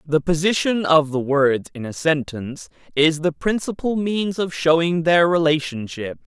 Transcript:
The position of the words in a sentence is the principal means of showing their relationship.